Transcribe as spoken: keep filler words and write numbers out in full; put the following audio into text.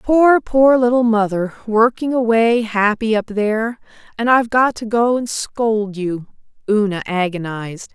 Poor, poor little mother, working away happy up there, and I've got to go and scold you," Oona agonized.